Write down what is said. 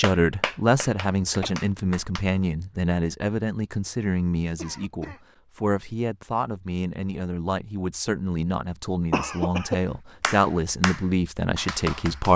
shuddered, less at having such an infamous companion, than at his evidently considering me as his equal, for if he had thought of me in any other light he would certainly not have told me this long tale, doubtless in the belief that I should take his part.